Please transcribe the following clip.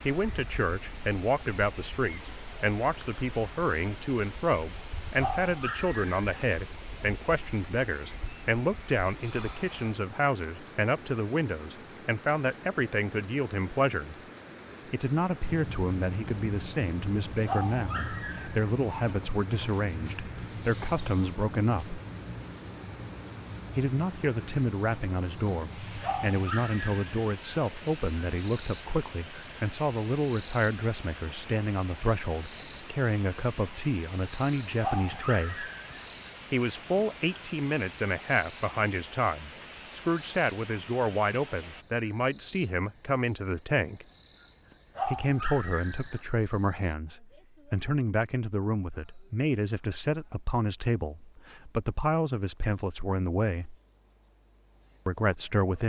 He went to church, and walked about the streets, and watched the people hurrying to and fro, and patted the children on the head, and questioned beggars, and looked down into the kitchens of houses, and up to the windows, and found that everything could yield him pleasure. It did not appear to him that he could be the same to Miss Baker now. Their little habits were disarranged, their customs broken up. He did not hear the timid rapping on his door, and it was not until the door itself opened that he looked up quickly and saw the little retired dressmaker standing on the threshold, carrying a cup of tea on a tiny Japanese tray. He was full 18 minutes and a half behind his time. Scrooge sat with his door wide open, that he might see him come into the tank. He came toward her and took the tray from her hands, and turning back into the room with it, made as if to set it upon his table, but the piles of his pamphlets were in the way. Regret stir within